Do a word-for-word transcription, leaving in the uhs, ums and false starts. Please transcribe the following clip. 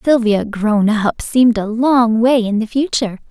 Sylvia, grown up, seemed a long way in the future.